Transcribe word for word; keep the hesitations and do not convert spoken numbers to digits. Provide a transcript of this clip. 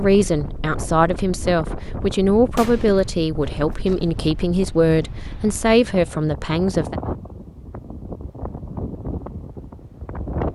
reason outside of himself, which in all probability would help him in keeping his word and save her from the pangs of that.